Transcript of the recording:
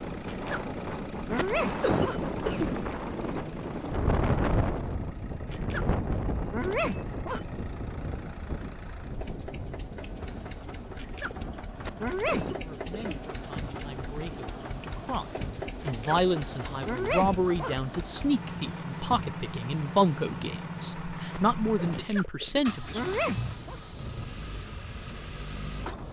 Violence and highway robbery down to sneak thieving, pocket picking, and bunco games. Not more than 10% of the